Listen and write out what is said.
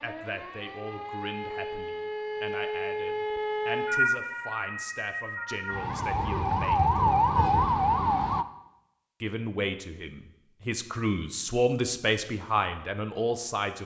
At that they all grinned happily, and I added, "And 'tis a fine staff of generals that ye'll make." Giving way to him, his crews swarmed the space behind and on all sides